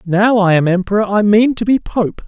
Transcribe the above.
Now I am emperor, I mean to be pope.